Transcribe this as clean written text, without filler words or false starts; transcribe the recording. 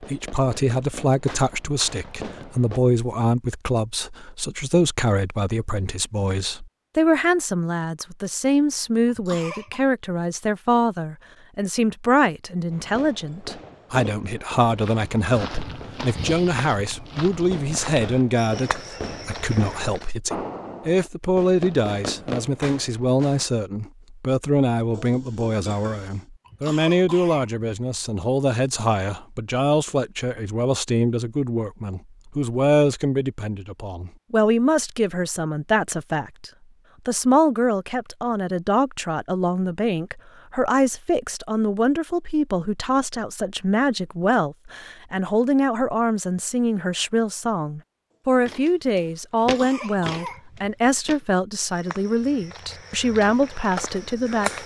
Each party had a flag attached to a stick, and the boys were armed with clubs, such as those carried by the apprentice boys. They were handsome lads with the same smooth way that characterized their father, and seemed bright and intelligent. I don't hit harder than I can help, and if Jonah Harris would leave his head unguarded, I could not help hitting. If the poor lady dies, as methinks is well nigh certain, Bertha and I will bring up the boy as our own. There are many who do a larger business and hold their heads higher, but Giles Fletcher is well esteemed as a good workman, whose wares can be depended upon. Well, we must give her some, that's a fact. The small girl kept on at a dog trot along the bank, her eyes fixed on the wonderful people who tossed out such magic wealth, and holding out her arms and singing her shrill song. For a few days all went well, and Esther felt decidedly relieved. She rambled past it to the back